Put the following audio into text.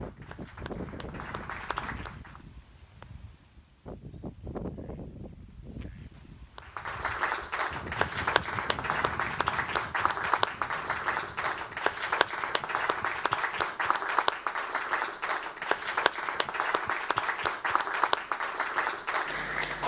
(no speech)